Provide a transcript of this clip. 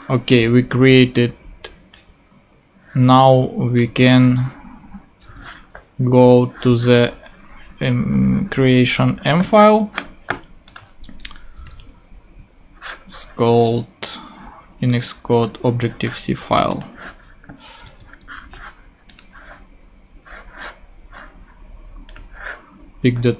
Okay, we created. Now we can go to the creation M file. It's called in Xcode Objective-C file. Pick the